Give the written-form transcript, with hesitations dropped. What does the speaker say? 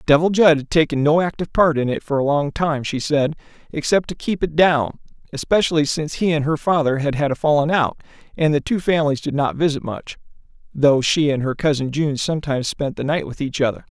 Devil Judd had taken no active part in it for a long time, she said, except to keep it down, especially since he and her father had had a falling out, and the two families did not visit much, though she and her cousin June sometimes spent the night with each other.